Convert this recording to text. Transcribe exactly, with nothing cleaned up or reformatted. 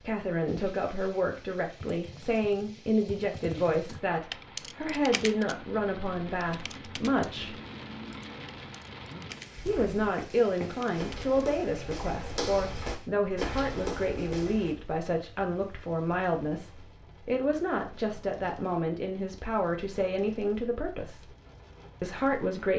Catherine took up her work directly, saying in a dejected voice that her head did not run upon Bath much. He was not ill inclined to obey this request, for, though his heart was greatly relieved by such unlooked-for mildness, it was not just at that moment in his power to say anything to the purpose. His heart was greatly